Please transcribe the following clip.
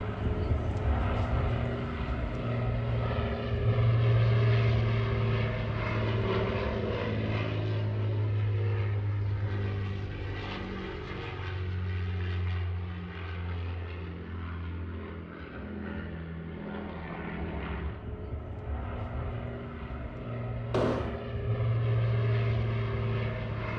(no speech)